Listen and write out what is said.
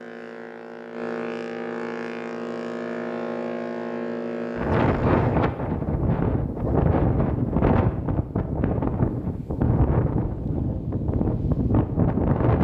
(no speech)